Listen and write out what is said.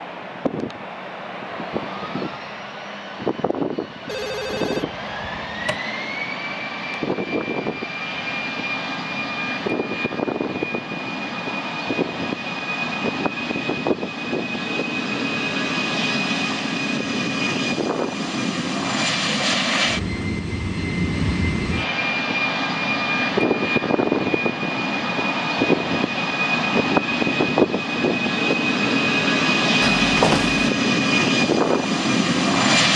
(no speech)